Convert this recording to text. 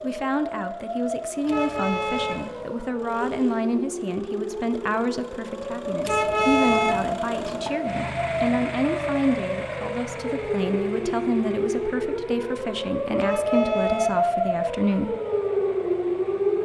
We found out that he was exceedingly fond of fishing, that with a rod and line in his hand he would spend hours of perfect happiness, even without a bite to cheer him. And on any fine day that called us to the plain, we would tell him that it was a perfect day for fishing and ask him to let us off for the afternoon.